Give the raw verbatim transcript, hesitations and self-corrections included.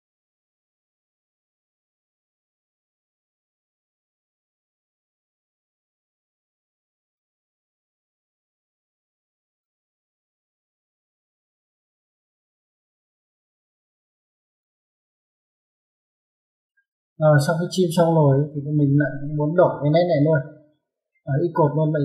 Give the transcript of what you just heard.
À, sau khi chim xong rồi thì mình lại muốn đổi cái nét này luôn, à, ít cột luôn.